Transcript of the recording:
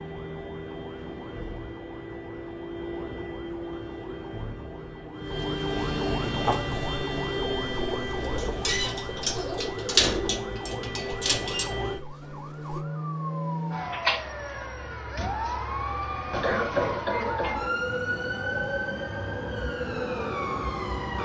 (no speech)